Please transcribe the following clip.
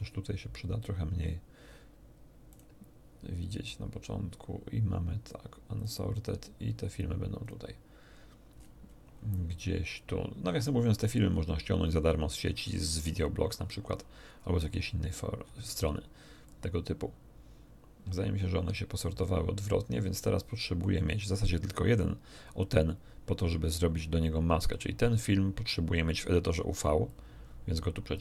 Już tutaj się przyda trochę mniej widzieć na początku i mamy tak unsorted i te filmy będą tutaj gdzieś tu. Nawiasem mówiąc, te filmy można ściągnąć za darmo z sieci, z Videoblocks na przykład, albo z jakiejś innej strony tego typu. Wydaje mi się, że one się posortowały odwrotnie, więc teraz potrzebuję mieć w zasadzie tylko jeden ten po to, żeby zrobić do niego maskę, czyli ten film potrzebuję mieć w edytorze UV, więc go tu